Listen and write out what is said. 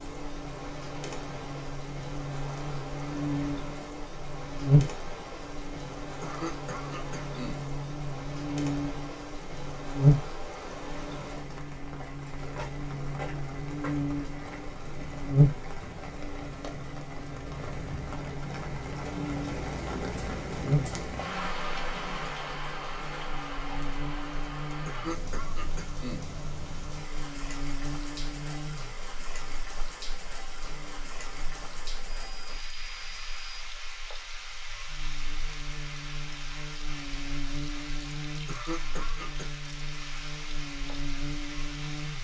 (no speech)